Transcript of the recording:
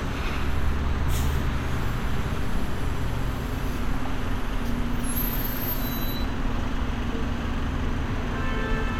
(no speech)